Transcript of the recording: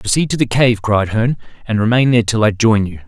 "Proceed to the cave," cried Herne, "and remain there till I join you."